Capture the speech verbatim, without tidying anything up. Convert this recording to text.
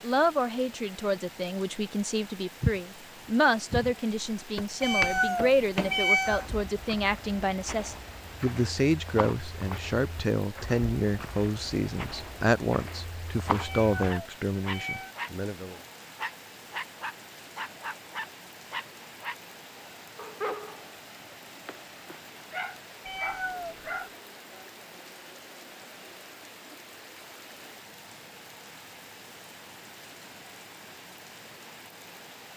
Love or hatred towards a thing which we conceive to be free must, other conditions being similar, be greater than if it were felt towards a thing acting by necessity. Give the sage grouse and sharp-tail ten-year close seasons at once to forestall their extermination. Meneville.